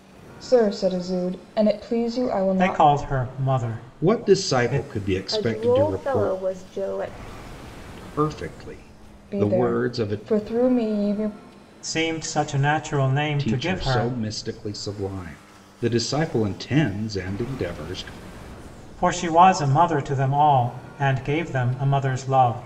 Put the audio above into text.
Sir, said Azud, an it please you, I will not... They called her mother. What disciple could be expected to report fellow was Joe perfectly the words of it, for through me ye seemed such a natural name to give her, so mystically sublime. The disciple intends and endeavors, for she was a mother to them all, and gave them a mother's love.